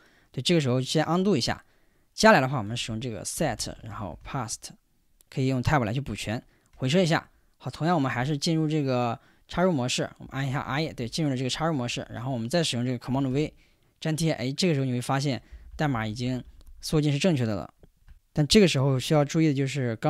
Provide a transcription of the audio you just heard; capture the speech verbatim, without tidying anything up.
对，这个时候先 undo 一下。接下来的话，我们使用这个 set， 然后 past， 可以用 tab 来去补全，回车一下。好，同样我们还是进入这个插入模式，我们按一下 I， 对，进入了这个插入模式，然后我们再使用这个 Command V 粘贴，哎，这个时候你会发现代码已经缩进是正确的了。但这个时候需要注意的就是刚